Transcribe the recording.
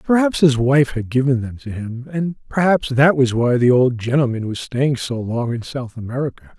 Perhaps his wife had given them to him, and perhaps that was why the old gentleman was staying so long in South America.